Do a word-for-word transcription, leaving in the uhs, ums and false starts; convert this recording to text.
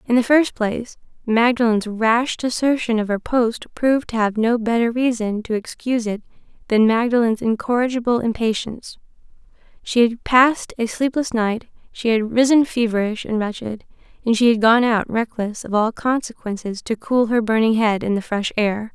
In the first place, Magdalene's rash assertion of her post proved to have no better reason to excuse it than Magdalene's incorrigible impatience. She had passed a sleepless night, she had risen feverish and wretched, and she had gone out reckless of all consequences to cool her burning head in the fresh air.